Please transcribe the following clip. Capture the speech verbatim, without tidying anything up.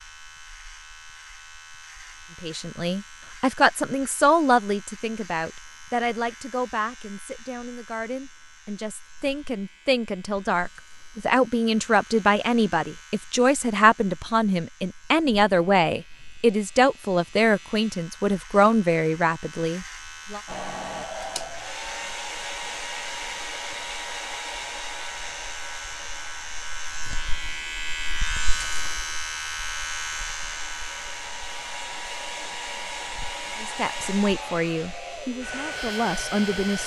Impatiently. I've got something so lovely to think about that I'd like to go back and sit down in the garden and just think and think until dark, without being interrupted by anybody. If Joyce had happened upon him in any other way, it is doubtful if their acquaintance would have grown very rapidly. Steps and wait for you. He was not the less under the